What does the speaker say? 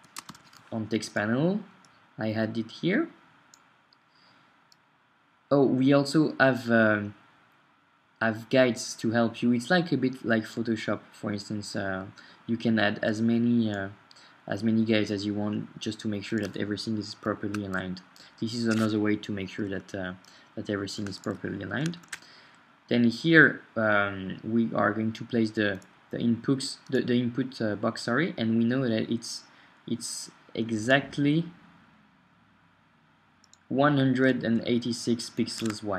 context panel. I had it here. Oh, we also have guides to help you. It's like a bit like Photoshop, for instance. You can add as many guides as you want, just to make sure that everything is properly aligned. This is another way to make sure that that everything is properly aligned. Then here we are going to place the input box, sorry, and we know that it's exactly 186 pixels wide.